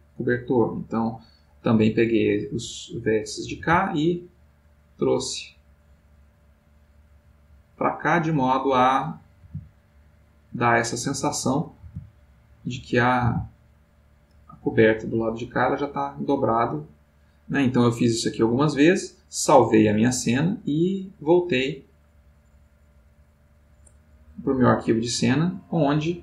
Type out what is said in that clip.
cobertor. Então, também peguei os vértices de cá e trouxe para cá, de modo a dar essa sensação de que a coberta do lado de cá ela já está dobrada, né? Então eu fiz isso aqui algumas vezes, salvei a minha cena e voltei para o meu arquivo de cena, onde